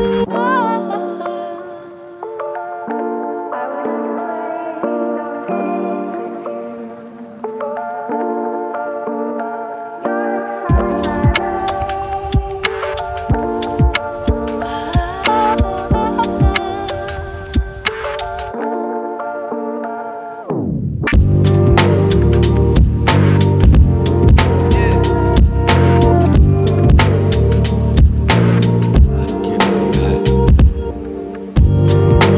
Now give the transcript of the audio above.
(no speech)